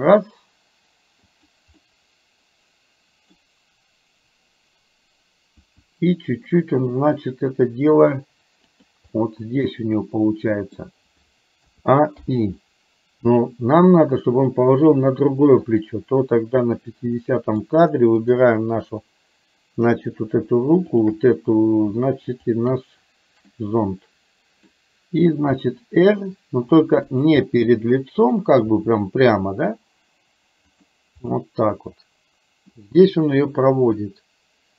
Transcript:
Right. И чуть-чуть он, значит, это дело вот здесь у него получается. И. Но нам надо, чтобы он положил на другое плечо. То тогда на 50-м кадре выбираем нашу, значит, вот эту руку, вот эту, значит, и наш зонт. И, значит, R, но только не перед лицом, как бы прямо, да? Вот так вот. Здесь он ее проводит.